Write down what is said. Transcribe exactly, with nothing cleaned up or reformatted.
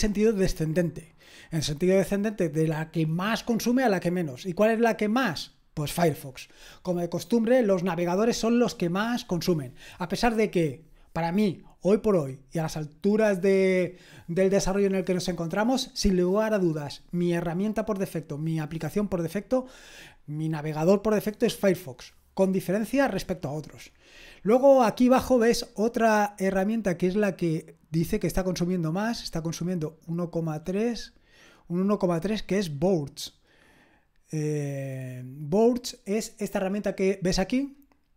sentido descendente. En el sentido descendente de la que más consume a la que menos. ¿Y cuál es la que más? Pues Firefox. Como de costumbre, los navegadores son los que más consumen. A pesar de que, para mí, hoy por hoy, y a las alturas de, del desarrollo en el que nos encontramos, sin lugar a dudas, mi herramienta por defecto, mi aplicación por defecto, mi navegador por defecto es Firefox, con diferencia respecto a otros. Luego aquí abajo ves otra herramienta que es la que dice que está consumiendo más, está consumiendo uno coma tres, un uno coma tres que es Boards. Eh, Boards es esta herramienta que ves aquí,